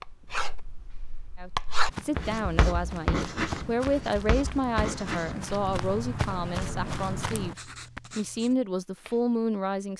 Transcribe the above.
Sit down, Nawazma. Wherewith I raised my eyes to her and saw a rosy palm in a saffron sleeve. Meseemed it was the full moon rising